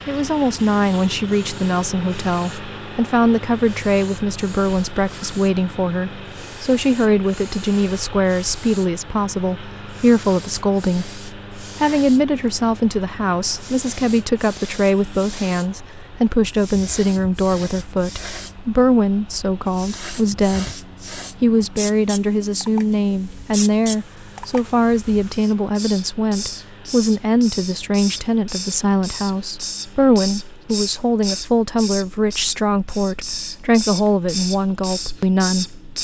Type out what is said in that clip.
It was almost 9 when she reached the Nelson Hotel, and found the covered tray with Mr. Berwin's breakfast waiting for her, so she hurried with it to Geneva Square as speedily as possible, fearful of a scolding. Having admitted herself into the house, Mrs. Kebby took up the tray with both hands, and pushed open the sitting-room door with her foot. Berwin, so called, was dead. He was buried under his assumed name, and there, so far as the obtainable evidence went, was an end to the strange tenant of the silent house. Berwin, who was holding a full tumbler of rich, strong port, drank the whole of it in one gulp. None.